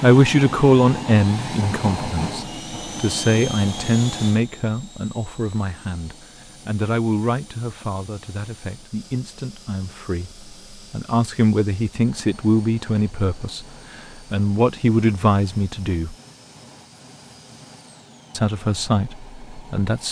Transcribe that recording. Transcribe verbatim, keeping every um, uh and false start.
I wish you to call on M in confidence, to say I intend to make her an offer of my hand, and that I will write to her father to that effect the instant I am free, and ask him whether he thinks it will be to any purpose, and what he would advise me to do. It's out of her sight, and that's